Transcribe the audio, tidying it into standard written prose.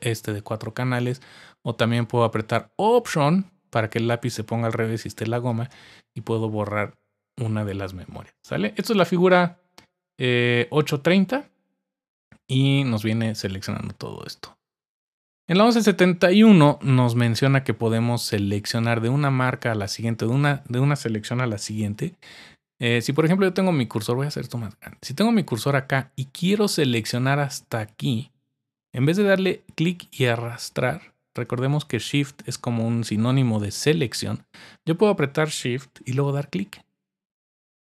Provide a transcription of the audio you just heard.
de 4 canales, o también puedo apretar Option para que el lápiz se ponga al revés y esté la goma, y puedo borrar una de las memorias, ¿sale? Esto es la figura 830 y nos viene seleccionando todo esto. En la 1171 nos menciona que podemos seleccionar de una marca a la siguiente, de una selección a la siguiente. Si por ejemplo yo tengo mi cursor, voy a hacer esto más grande. Si tengo mi cursor acá y quiero seleccionar hasta aquí, en vez de darle clic y arrastrar, recordemos que Shift es como un sinónimo de selección, yo puedo apretar Shift y luego dar clic.